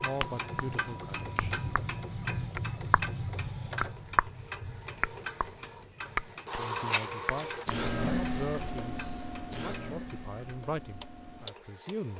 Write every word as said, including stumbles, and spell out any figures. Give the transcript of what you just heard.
Small but beautiful cottage. nineteen ninety-five. One observed he is much occupied in writing. I presume